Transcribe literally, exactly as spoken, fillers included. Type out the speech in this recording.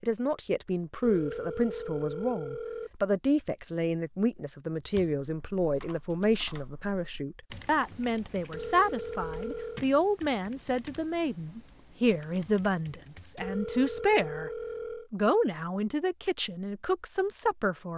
It has not yet been proved that the principle was wrong, but the defect lay in the weakness of the materials employed in the formation of the parachute. That meant they were satisfied. The old man said to the maiden, "Here is abundance, and to spare. Go now into the kitchen and cook some supper for